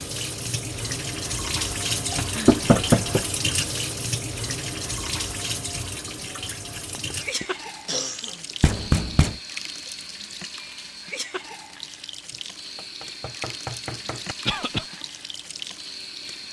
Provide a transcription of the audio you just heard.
(no speech)